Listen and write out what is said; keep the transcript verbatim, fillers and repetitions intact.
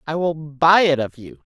I will buy it of you.